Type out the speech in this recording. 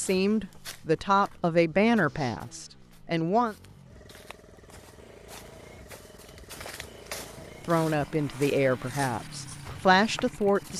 seemed the top of a banner passed, and one thrown up into the air perhaps, flashed athwart the